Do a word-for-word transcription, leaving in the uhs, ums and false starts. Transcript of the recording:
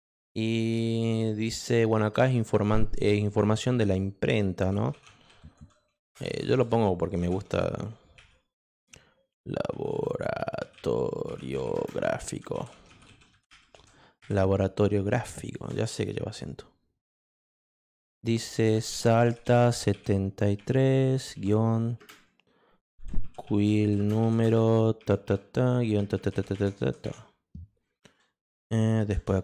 Y dice, bueno, acá es informan eh, información de la imprenta, ¿no? Eh, yo lo pongo porque me gusta. Laboratorio gráfico. Laboratorio gráfico, ya sé que lleva acento. Dice Salta setenta y tres, guión, quill número, ta ta ta, guión, ta ta ta ta ta ta. Eh, después